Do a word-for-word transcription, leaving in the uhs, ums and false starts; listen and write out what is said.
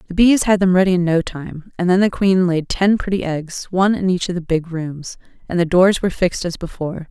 The bees had them ready in no time, and then the queen laid ten pretty eggs, one in each of the big rooms, and the doors were fixed as before,